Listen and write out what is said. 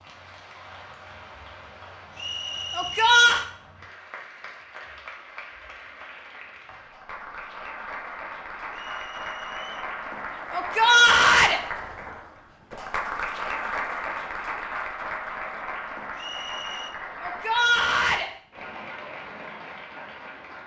Oh, God! Oh, God! Oh, God!